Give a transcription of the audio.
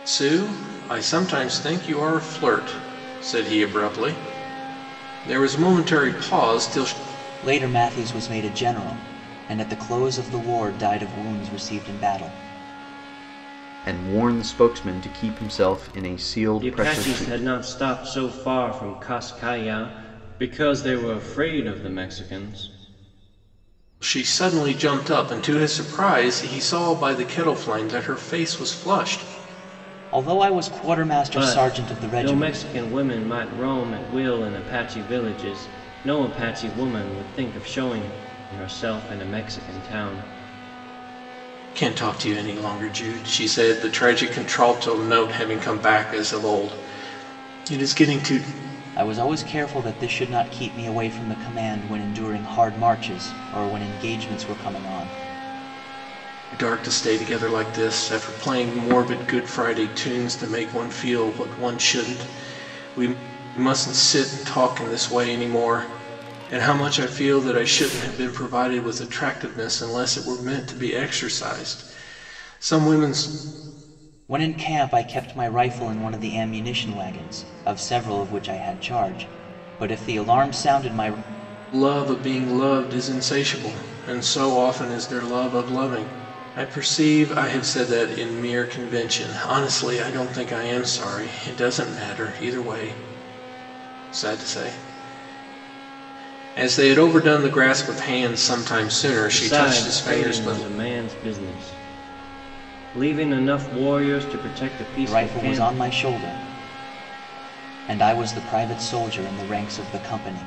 "Sue, I sometimes think you are a flirt," said he abruptly. There was a momentary pause till... Later Matthews was made a general, and at the close of the war died of wounds received in battle. And warned the spokesman to keep himself in a sealed pressure suit. The Apaches had not stopped so far from Kas Kai Ya because they were afraid of the Mexicans. She suddenly jumped up, and to his surprise, he saw by the kettle flame that her face was flushed. Although I was quartermaster sergeant of the regiment... No Mexican women might roam at will in Apache villages. No Apache woman would think of showing herself in a Mexican town. "Can't talk to you any longer, Jude," she said, the tragic contralto note having come back as of old. "It is getting too..." I was always careful that this should not keep me away from the command when enduring hard marches or when engagements were coming on. Dark to stay together like this, after playing morbid Good Friday tunes to make one feel what one shouldn't. We mustn't sit and talk in this way anymore. And how much I feel that I shouldn't have been provided with attractiveness unless it were meant to be exercised. Some women's... When in camp, I kept my rifle in one of the ammunition wagons, of several of which I had charge. But if the alarm sounded, my love of being loved is insatiable, and so often is their love of loving. I perceive I have said that in mere convention. Honestly, I don't think I am sorry. It doesn't matter either way. Sad to say. As they had overdone the grasp of hands sometime sooner, she touched his fingers, but it was a man's business. Leaving enough warriors to protect the peaceful camp. The rifle was on my shoulder, and I was the private soldier in the ranks of the company.